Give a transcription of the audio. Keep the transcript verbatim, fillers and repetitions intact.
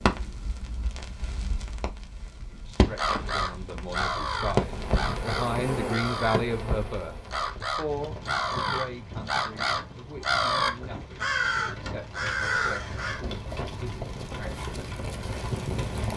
Stretching around the monolithic sky, behind the green valley of her birth, before the grey country of which she knew nothing except her